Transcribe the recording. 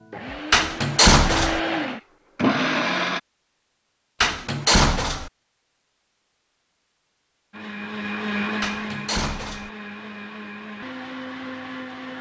(no speech)